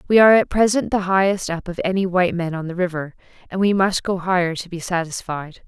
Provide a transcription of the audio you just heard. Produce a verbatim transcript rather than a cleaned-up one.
We are at present the highest up of any white men on the river, and we must go higher to be satisfied.